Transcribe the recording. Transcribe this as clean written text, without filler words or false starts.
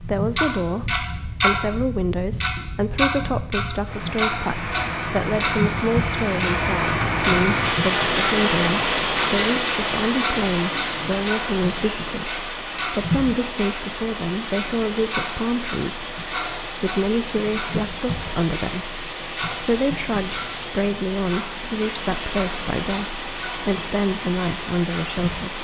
There was a door, and several windows, and through the top was stuck a stovepipe that led from a small stove inside, whom, as the second dawn, they reached a sandy plain where walking was difficult. But some distance before them they saw a group of palm trees, with many curious black dots under them. So they trudged bravely on to reach that place by dark, and spend the night under a shelter.